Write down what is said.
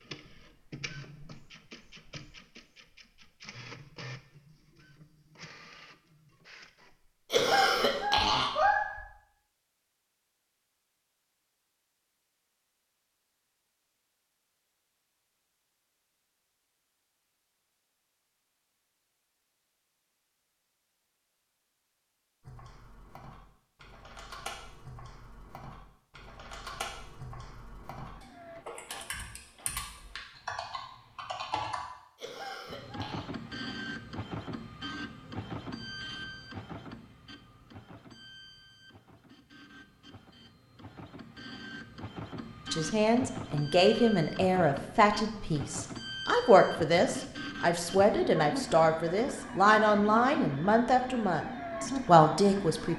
His hands and gave him an air of fatted peace. I've worked for this. I've sweated and I've starved for this, line on line and month after month. While Dick was preparing